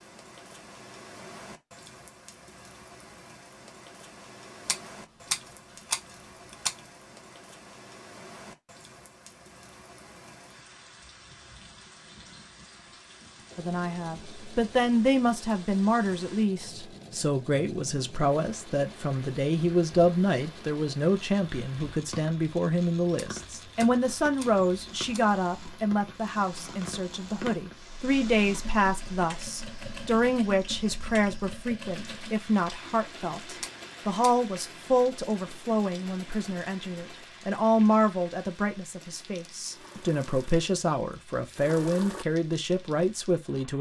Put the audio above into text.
Than I have. But then they must have been martyrs at least. So great was his prowess that from the day he was dubbed knight, there was no champion who could stand before him in the lists. And when the sun rose, she got up and left the house in search of the hoodie. 3 days passed thus, during which his prayers were frequent, if not heartfelt. The hall was full to overflowing when the prisoner entered it, and all marveled at the brightness of his face. In a propitious hour, for a fair wind carried the ship right swiftly to